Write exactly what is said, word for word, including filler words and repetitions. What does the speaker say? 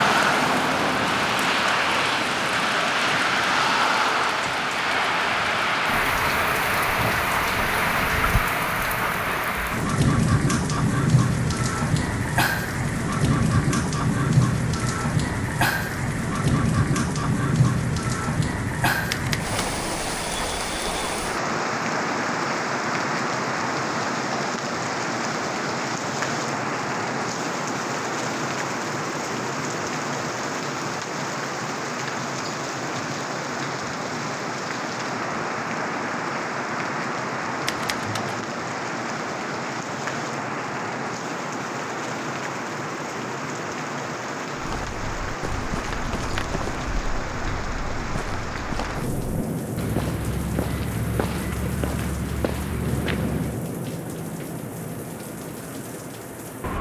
(no speech)